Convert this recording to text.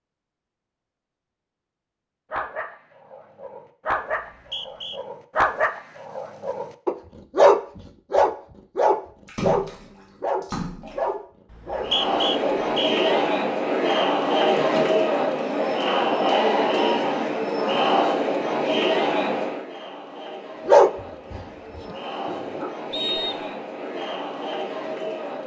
(no speech)